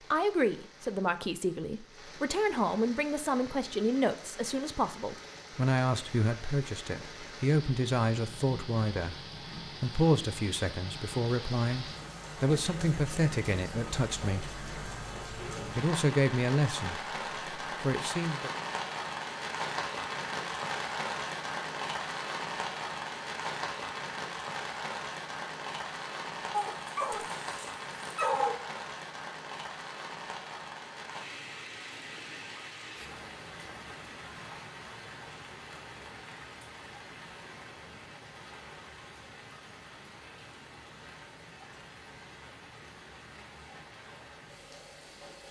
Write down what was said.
"I agree," said the Marquise eagerly. "Return home and bring the sum in question in notes as soon as possible." When I asked who had purchased it, he opened his eyes a thought wider, and paused a few seconds before replying. There was something pathetic in it that touched me. It also gave me a lesson, for it seemed that